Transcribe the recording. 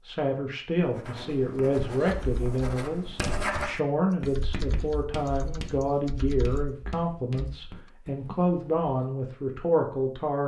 sadder still to see it resurrected at intervals, shorn of its aforetime gaudy gear of compliments, and clothed on with rhetorical tar